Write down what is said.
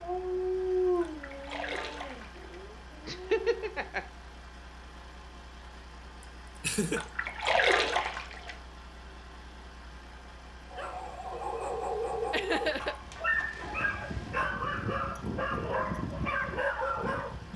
(no speech)